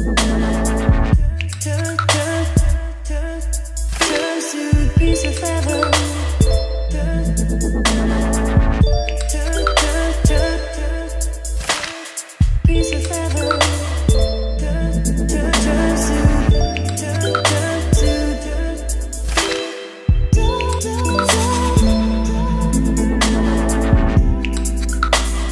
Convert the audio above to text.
(no speech)